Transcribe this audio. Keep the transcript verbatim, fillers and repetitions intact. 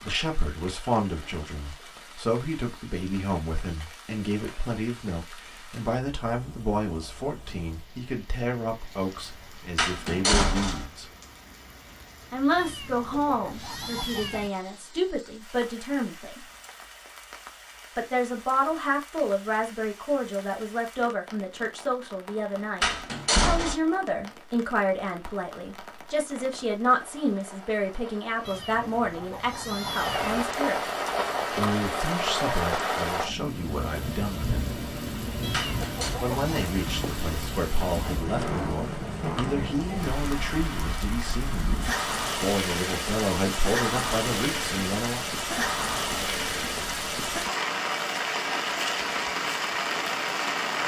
The shepherd was fond of children, so he took the baby home with him and gave it plenty of milk, and by the time the boy was fourteen, he could tear up oaks as if they were weeds. "I must go home," repeated Diana, stupidly but determinedly. "But there's a bottle half full of raspberry cordial that was left over from the church social the other night." "How is your mother?" inquired Anne politely, just as if she had not seen Missus Barry picking apples that morning in excellent health and spirits. "When we finish supper, I will show you what I've done with it." But when they reached the place where Paul had left the boy, neither he nor the tree was to be seen, for the little fellow had pulled it up by the roots and run away.